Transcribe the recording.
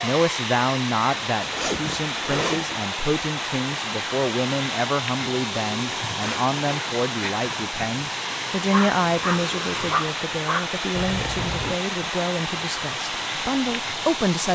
Knowest thou not that puissant princes and potent kings before women ever humbly bend, and on them for delight depend?" Virginia eyed the miserable figure of the girl with a feeling that she was afraid would grow into disgust. The bundle opened suddenly.